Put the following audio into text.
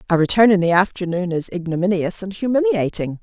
A return in the afternoon is ignominious and humiliating.